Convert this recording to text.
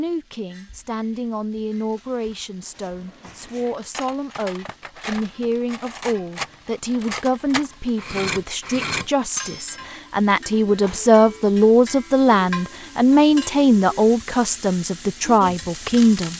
The new king, standing on the inauguration stone, swore a solemn oath in the hearing of all that he would govern his people with strict justice, and that he would observe the laws of the land and maintain the old customs of the tribe or kingdom.